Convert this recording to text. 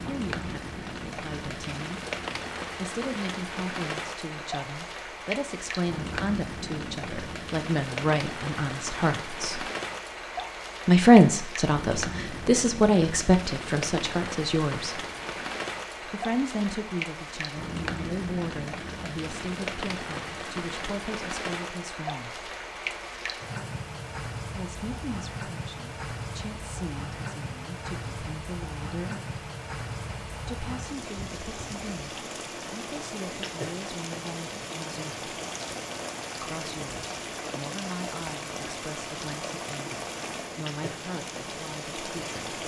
Here you are, replied D'Artagnan. Instead of making compliments to each other, let us explain our conduct to each other, like men of right and honest hearts. My friends, said Athos, this is what I expected from such hearts as yours. The friends then took leave of each other in the low border of the estate of Pierrefonds, to which Porthos escorted his friend. Whilst making this reflection, chance seemed, as he went, to open the wider up. To passing through the pits and beneath, Athos looked at those on the right and observed. Cross yours, never my eye expressed a glance of anger, nor my heart apply the truth.